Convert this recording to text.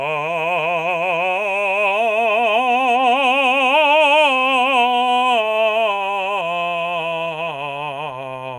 (no speech)